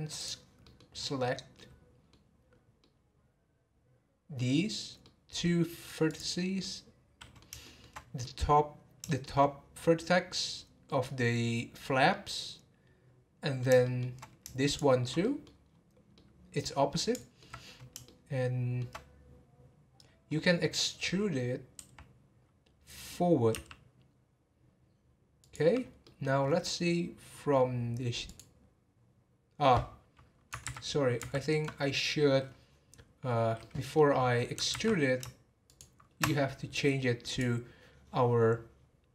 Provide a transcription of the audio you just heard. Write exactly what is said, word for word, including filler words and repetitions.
select these two vertices, the top the top vertex of the flaps, and then this one too, it's opposite, and you can extrude it forward. Okay, now let's see from this. Ah, sorry, I think I should, uh, before I extrude it, you have to change it to our